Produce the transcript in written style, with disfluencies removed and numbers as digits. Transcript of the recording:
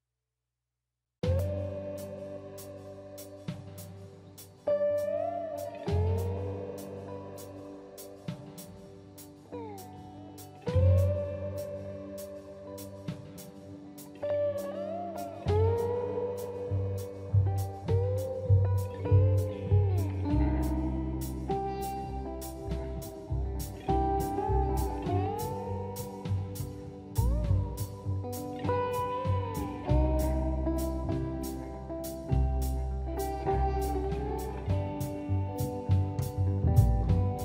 (no speech)